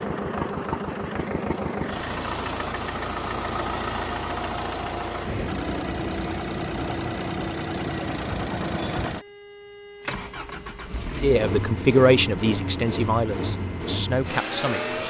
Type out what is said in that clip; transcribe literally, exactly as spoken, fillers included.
Idea of the configuration of these extensive islands, a snow-capped summit